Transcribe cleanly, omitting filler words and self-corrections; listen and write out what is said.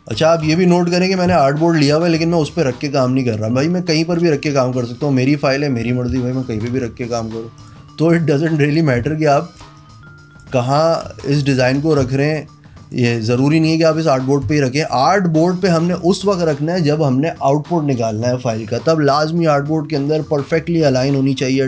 अच्छा, आप ये भी नोट करें कि मैंने आर्टबोर्ड लिया हुआ है लेकिन मैं उस पर रख के काम नहीं कर रहा। भाई मैं कहीं पर भी रख के काम कर सकता हूँ, मेरी फाइल है, मेरी मर्जी, भाई मैं कहीं पर भी रख के काम करूँ। तो इट डजेंट रियली मैटर कि आप कहाँ इस डिज़ाइन को रख रहे हैं। ये ज़रूरी नहीं है कि आप इस आर्टबोर्ड पे ही रखें। आर्टबोर्ड पे हमने उस वक्त रखना है जब हमने आउटपुट निकालना है फाइल का, तब लाजमी आर्टबोर्ड के अंदर परफेक्टली अलाइन होनी चाहिए